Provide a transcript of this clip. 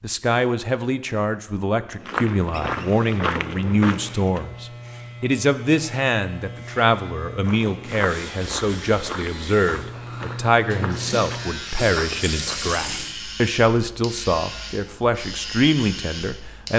The sky was heavily charged with electric cumuli, warning them of renewed storms. It is of this hand that the traveler Emile Carey has so justly observed that Tiger himself would perish in its grasp. Their shell is still soft, their flesh extremely tender, and